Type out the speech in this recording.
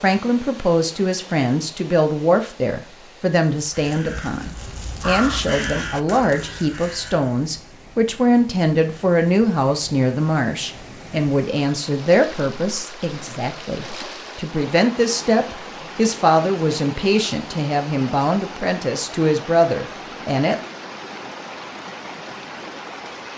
Franklin proposed to his friends to build a wharf there for them to stand upon, and showed them a large heap of stones which were intended for a new house near the marsh, and would answer their purpose exactly. To prevent this step, his father was impatient to have him bound apprentice to his brother, and at